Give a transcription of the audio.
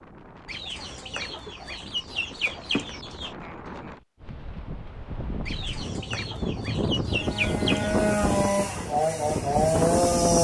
(no speech)